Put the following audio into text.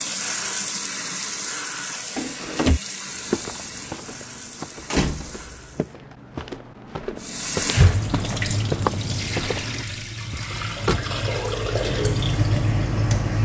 (no speech)